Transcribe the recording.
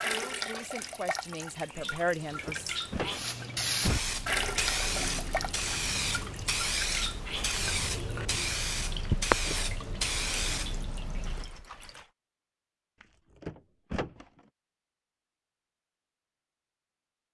Recent questionings had prepared him for...